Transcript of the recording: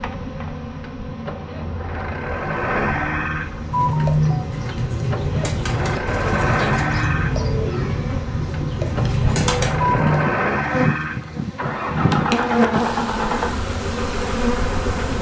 (no speech)